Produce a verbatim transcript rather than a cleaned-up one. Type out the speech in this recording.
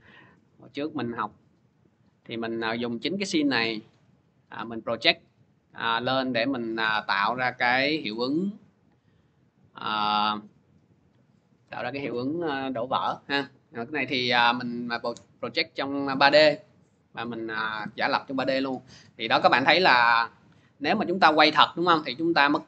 Hồi trước mình học thì mình uh, dùng chính cái scene này uh, mình project uh, lên để mình uh, tạo ra cái hiệu ứng uh, tạo ra cái hiệu ứng uh, đổ vỡ ha. Cái này thì uh, mình project trong ba D và mình uh, giả lập trong ba D luôn. Thì đó các bạn thấy là nếu mà chúng ta quay thật đúng không thì chúng ta mất